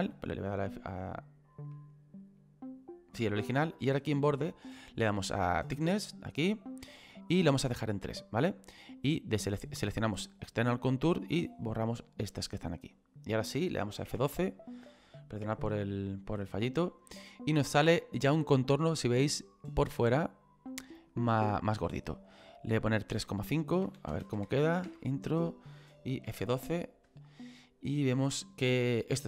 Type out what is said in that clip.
le voy a dar a sí, el original, y ahora aquí en borde le damos a thickness, aquí, y lo vamos a dejar en 3, ¿vale? Y seleccionamos external contour y borramos estas que están aquí. Y ahora sí, le damos a F12, perdonad por el fallito, y nos sale ya un contorno, si veis, por fuera, más gordito. Le voy a poner 3,5, a ver cómo queda, intro, y F12, y vemos que esto